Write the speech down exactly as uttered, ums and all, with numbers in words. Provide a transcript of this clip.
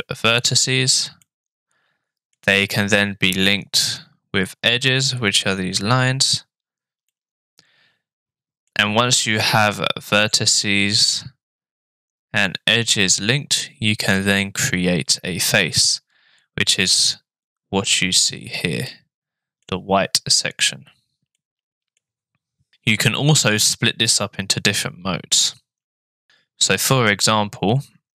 vertices. They can then be linked with edges, which are these lines. And once you have vertices and edges linked, you can then create a face, which is what you see here, the white section. You can also split this up into different modes. So for example,